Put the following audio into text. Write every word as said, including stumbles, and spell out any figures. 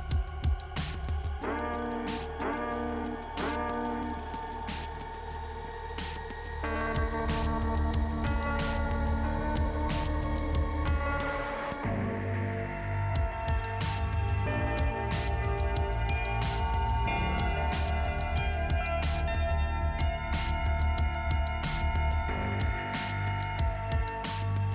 (no speech)